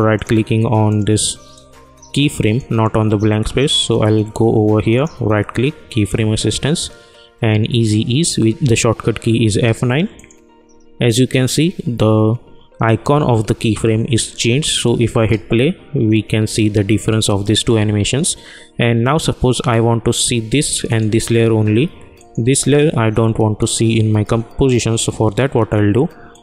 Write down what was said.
right clicking on this keyframe, not on the blank space. So I'll go over here, right click, keyframe assistance, and easy ease with the shortcut key is F9. As you can see, the icon of the keyframe is changed. So if I hit play, we can see the difference of these two animations. And now suppose I want to see this and this layer only. This layer I don't want to see in my composition. So for that, what I'll do,